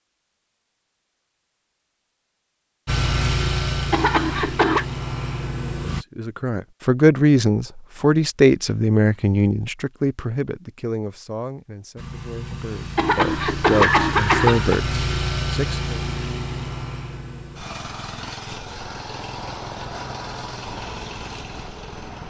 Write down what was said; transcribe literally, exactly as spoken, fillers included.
Is a crime. For good reasons, forty states of the American Union strictly prohibit the killing of song and insectivorous birds, or doves, and shorebirds. Six